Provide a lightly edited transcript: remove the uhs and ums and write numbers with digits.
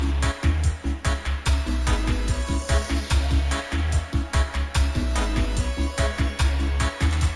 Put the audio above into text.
(no speech)